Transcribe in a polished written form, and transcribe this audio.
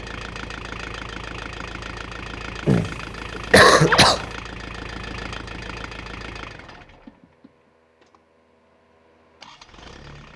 (no speech)